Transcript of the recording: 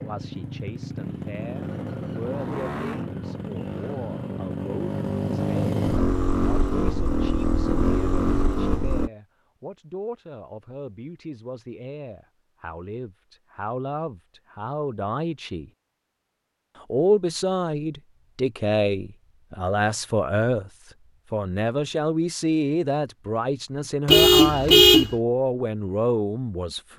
Was she chased and fair? Were there games or war, a golden tale? What voice of chiefs and heroes did she bear? What daughter of her beauties was the heir? How lived, how loved, how died she? All beside, decay. Alas for earth, for never shall we see that brightness in her eyes she bore when Rome was free.